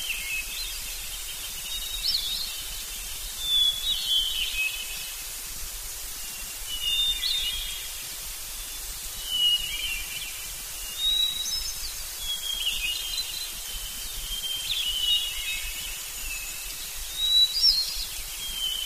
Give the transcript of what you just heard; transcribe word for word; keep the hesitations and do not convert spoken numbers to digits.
(no speech)